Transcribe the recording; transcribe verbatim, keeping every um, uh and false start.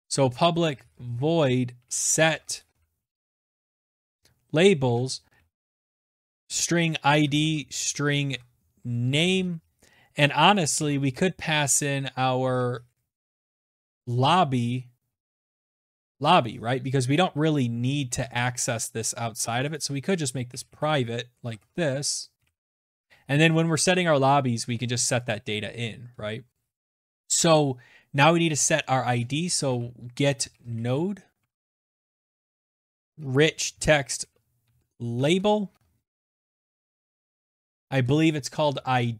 So public void set labels, string I D, string name, and honestly, we could pass in our lobby, lobby, right? Because we don't really need to access this outside of it. So we could just make this private like this. And then when we're setting our lobbies, we can just set that data in, right? So now we need to set our I D. So get node, rich text label. I believe it's called I